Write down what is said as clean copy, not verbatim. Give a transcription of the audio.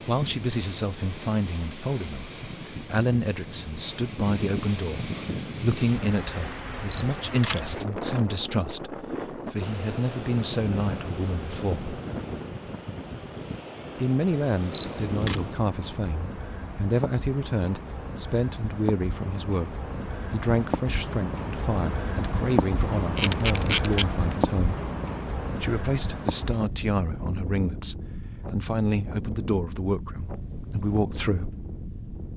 While she busied herself in finding and folding them, Allen Edricson stood by the open door, looking in at her with much interest and some distrust, for he had never been so nigh to a woman before. In many lands did Nigel carve his fame, and ever as he returned, spent and weary from his work, he drank fresh strength and fire and craving for honor from her who glorified his home. She replaced the starred tiara on her ringlets, and finally opened the door of the workroom, and we walked through.